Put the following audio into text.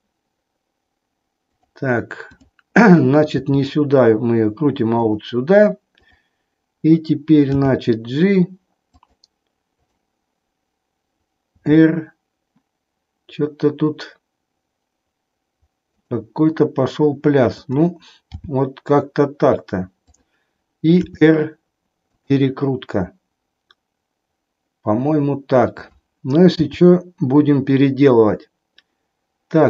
Так, значит, не сюда мы ее крутим, а вот сюда. И теперь, значит, G, R, что-то тут какой-то пошел пляс. Ну, вот как-то так-то. И R, перекрутка. По-моему, так. Но если что, будем переделывать. Так.